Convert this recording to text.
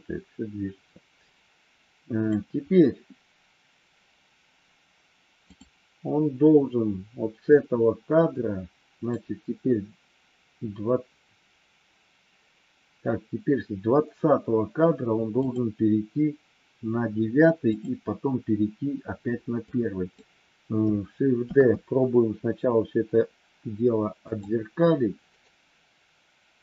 Это все движется. Теперь он должен вот с этого кадра, значит, теперь с 20-го кадра он должен перейти на 9-й и потом перейти опять на 1-й. Shift-D пробуем сначала все это дело отзеркалить.